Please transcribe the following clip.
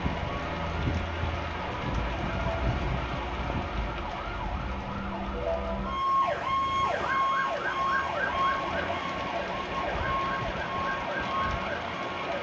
(no speech)